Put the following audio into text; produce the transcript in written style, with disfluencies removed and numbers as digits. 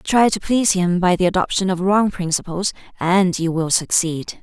Try to please him by the adoption of wrong principles, and you will succeed.